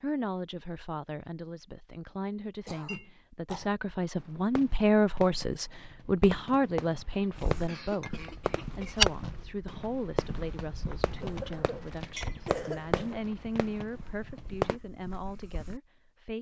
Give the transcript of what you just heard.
Her knowledge of her father and Elizabeth inclined her to think that the sacrifice of one pair of horses would be hardly less painful than of both, and so on through the whole list of Lady Russell's too gentle reductions. Imagine anything nearer perfect beauty than Emma altogether?